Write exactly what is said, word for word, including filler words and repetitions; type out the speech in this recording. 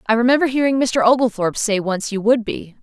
I remember hearing Mister Oglethorpe say once you would be.